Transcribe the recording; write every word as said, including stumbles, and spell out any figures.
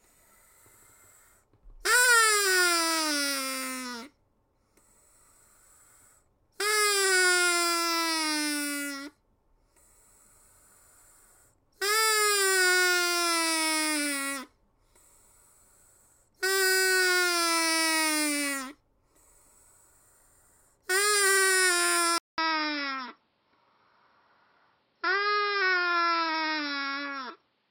(no speech)